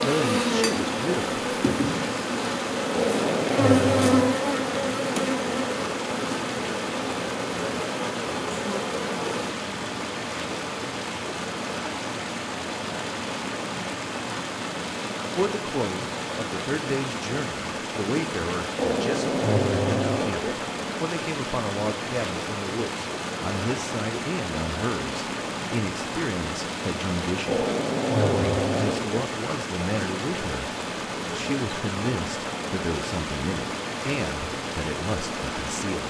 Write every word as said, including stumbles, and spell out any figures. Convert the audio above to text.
Toward the close of the third day's journey, the wayfarers had just returned to camp when they came upon a log cabin in the woods, on his side and on hers. Inexperience had joined issue. Wondering as to what was the matter with her, she was convinced that there was something in it, and that it must be concealed.